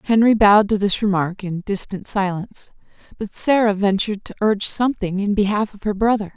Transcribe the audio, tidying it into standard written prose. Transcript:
Henry bowed to this remark in distant silence, but Sarah ventured to urge something in behalf of her brother.